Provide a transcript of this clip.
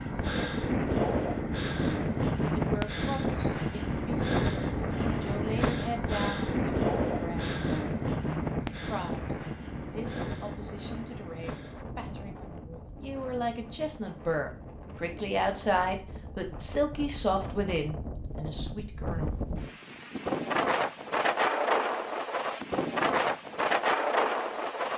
If we're focused, if it's Joe laying head down above the ground. Crying, as if in opposition to the rain pattering on the roof. You were like a chestnut burr, prickly outside, but silky soft within, and a sweet kernel.